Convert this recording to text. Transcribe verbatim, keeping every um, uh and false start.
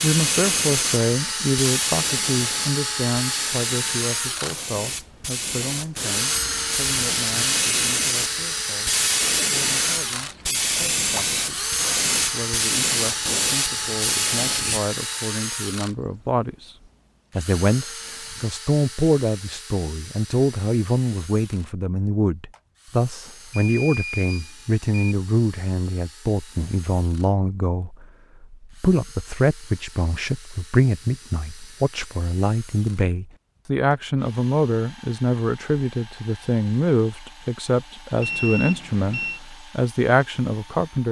We must therefore say, either that Socrates understands pleasure through ethical self, as Plato maintains, saying that man is an intellectual soul, or intelligence is self-faculty, whether the intellectual principle is multiplied according to the number of bodies. As they went, Gaston poured out his story and told how Yvonne was waiting for them in the wood. Thus, when the order came, written in the rude hand he had taught Yvonne long ago, "Pull up the thread which Blanchette will bring at midnight. Watch for a light in the bay." The action of a motor is never attributed to the thing moved, except as to an instrument, as the action of a carpenter